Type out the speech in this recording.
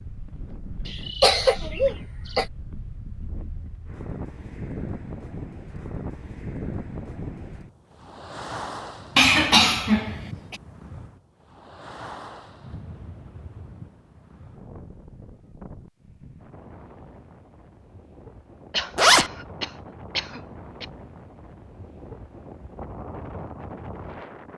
(no speech)